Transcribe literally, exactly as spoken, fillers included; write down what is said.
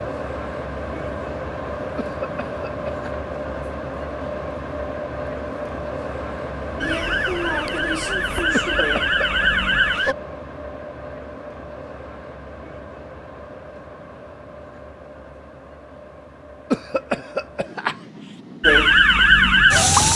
(no speech)